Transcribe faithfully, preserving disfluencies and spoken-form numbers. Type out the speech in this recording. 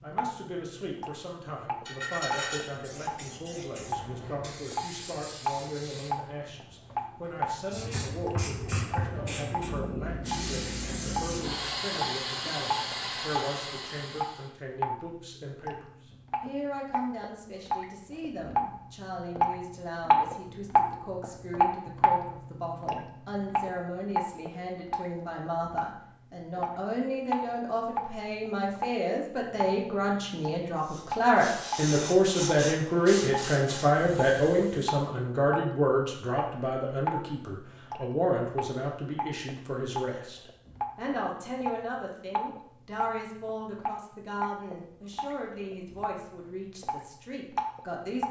I must have been asleep for some time, for the fire, which I had left in full blaze, was gone to a few sparks wandering among the ashes, when I suddenly awoke with the impression of having heard latch slipping at the further extremity of the gallery, where was the chamber containing books and papers. "Here I come down specially to see them," Charlie mused aloud as he twisted the corkscrew into the cork of the bottle, unceremoniously handed to him by Martha. "And not only they don't offer to pay my fares, but they grudge me a drop of claret." In the course of that inquiry it transpired that, owing to some unguarded words dropped by the under keeper, a warrant was about to be issued for his arrest. "And I'll tell you another thing," Darius bawled across the garden. Assuredly his voice would reach the street. "Got these